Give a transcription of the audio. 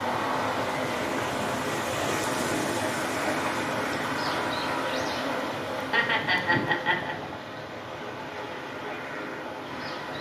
(no speech)